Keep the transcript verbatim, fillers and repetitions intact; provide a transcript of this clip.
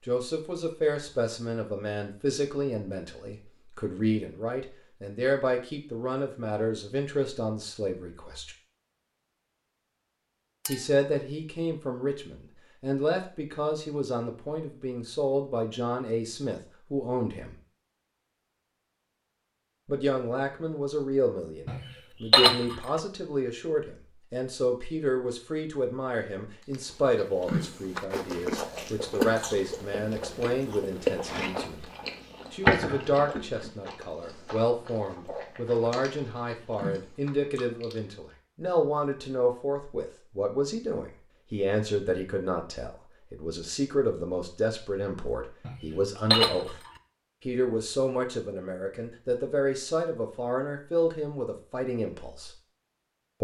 Joseph was a fair specimen of a man physically and mentally, could read and write, and thereby keep the run of matters of interest on the slavery question. He said that he came from Richmond, and left because he was on the point of being sold by John A. Smith, who owned him. But young Lackman was a real millionaire, McGivney positively assured him, and so Peter was free to admire him in spite of all his freak ideas, which the rat-faced man explained with intense amusement. She was of a dark chestnut color, well-formed, with a large and high forehead, indicative of intellect. Nell wanted to know forthwith, what was he doing? He answered that he could not tell. It was a secret of the most desperate import. He was under oath. Peter was so much of an American that the very sight of a foreigner filled him with a fighting impulse.